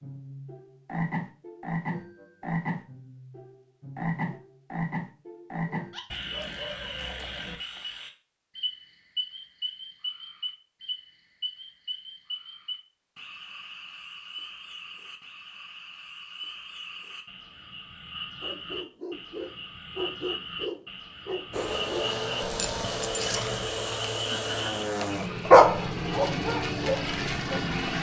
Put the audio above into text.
(no speech)